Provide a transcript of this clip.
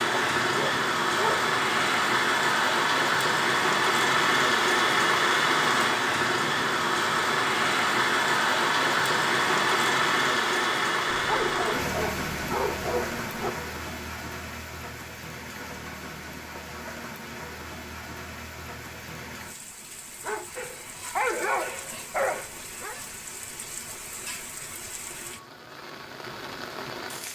(no speech)